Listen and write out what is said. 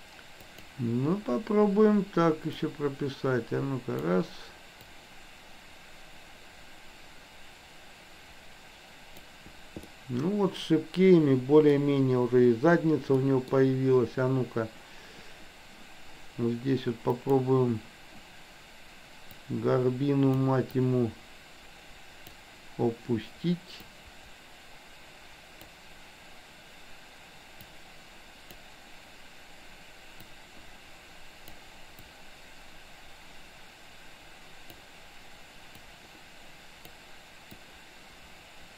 Ну, попробуем так еще прописать. А ну-ка, раз. Ну вот с шипкеями более-менее уже и задница у него появилась. А ну-ка. Вот здесь вот попробуем горбину, мать ему, опустить.